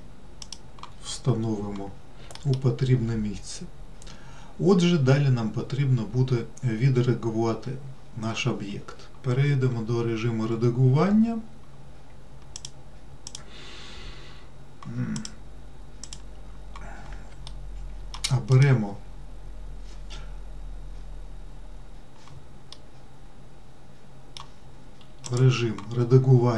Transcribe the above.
встановимо у потрібне місце. Отже, далі нам потрібно буде відредагувати наш об'єкт. Перейдемо до режиму редагування. Оберемо режим редагування